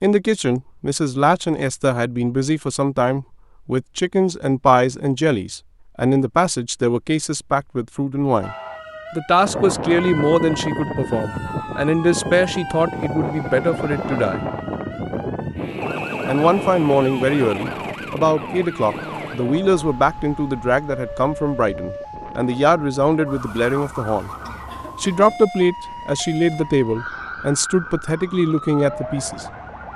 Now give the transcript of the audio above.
In the kitchen, Mrs. Latch and Esther had been busy for some time with chickens and pies and jellies, and in the passage there were cases packed with fruit and wine. The task was clearly more than she could perform, and in despair she thought it would be better for it to die. And one fine morning, very early, about 8 o'clock, the wheelers were backed into the drag that had come from Brighton, and the yard resounded with the blaring of the horn. She dropped the plate as she laid the table, and stood pathetically looking at the pieces.